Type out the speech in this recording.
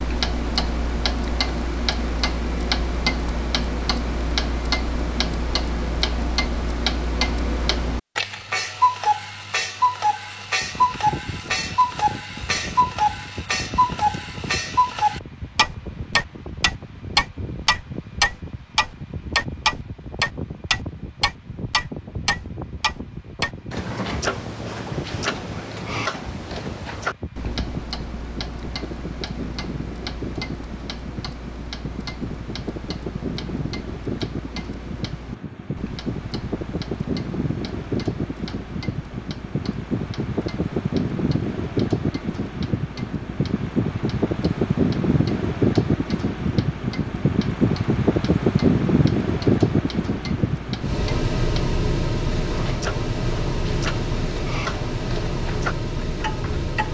(no speech)